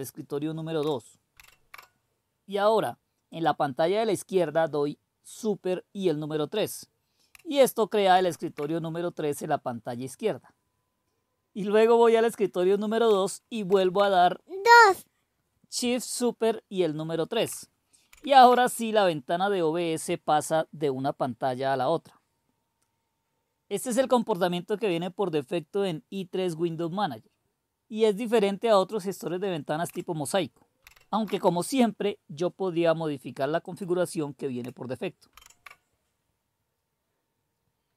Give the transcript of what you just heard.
escritorio número 2. Y ahora en la pantalla de la izquierda doy Super y el número 3. Y esto crea el escritorio número 3 en la pantalla izquierda. Y luego voy al escritorio número 2 y vuelvo a dar 2. Shift, Super y el número 3. Y ahora sí la ventana de OBS pasa de una pantalla a la otra. Este es el comportamiento que viene por defecto en i3 Windows Manager. Y es diferente a otros gestores de ventanas tipo mosaico. Aunque como siempre yo podría modificar la configuración que viene por defecto.